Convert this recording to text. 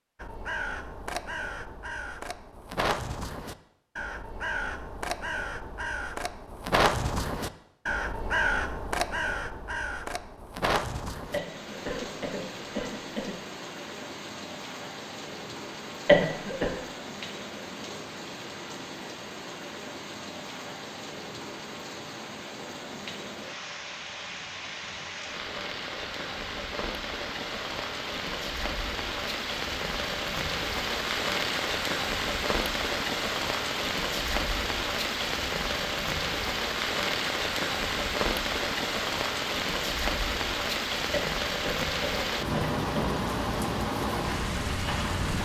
(no speech)